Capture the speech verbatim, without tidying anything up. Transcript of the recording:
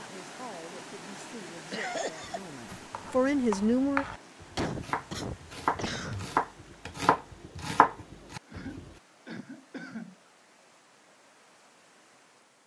For in his numerous